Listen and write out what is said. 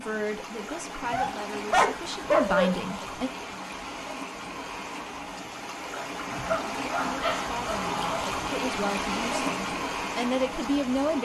that this private letter was sufficiently binding. It was well to do so, and that it could be of no advantage